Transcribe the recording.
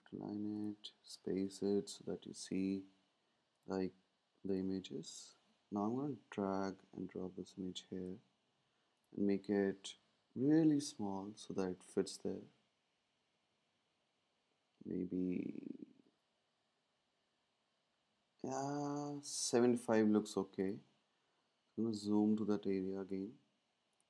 Align it, space it so that you see like the images. Now I'm going to drag and drop this image here and make it really small so that it fits there. Maybe 75 looks okay. I'm going to zoom to that area again